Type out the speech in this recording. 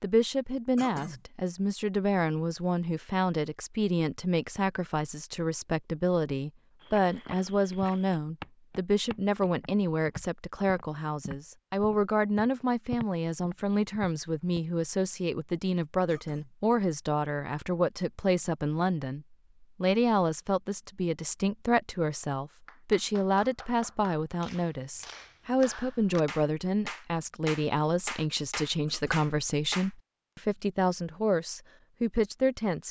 The bishop had been asked, as Mr. de Baron was one who found it expedient to make sacrifices to respectability, but, as was well known, the bishop never went anywhere except to clerical houses. I will regard none of my family as on friendly terms with me who associate with the Dean of Brotherton or his daughter after what took place up in London. Lady Alice felt this to be a distinct threat to herself, but she allowed it to pass by without notice. "How is Popenjoy, Brotherton?" asked Lady Alice, anxious to change the conversation. 50,000 horse, who pitched their tents